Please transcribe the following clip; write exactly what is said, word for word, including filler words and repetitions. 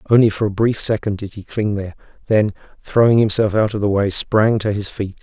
Only for a brief second did he cling there, then, throwing himself out of the way, sprang to his feet.